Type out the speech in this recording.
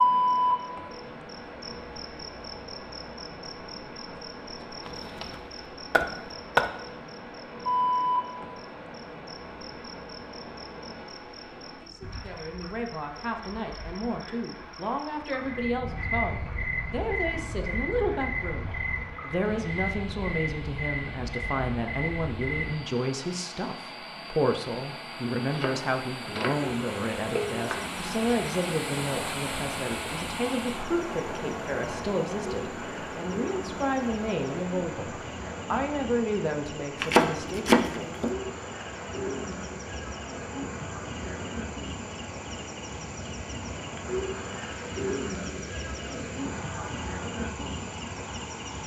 Together in the Grey Block half the night, and more too, long after everybody else is gone. There they sit in the little back room. There is nothing so amazing to him as to find that anyone really enjoys his stuff. Poor soul. He remembers how he groaned over it at his desk. Someone exhibited the note from the president. It was a tangible proof that Cape Ferris still existed, and re-inscribed the name in the roll book. I never knew them to make such a mistake before.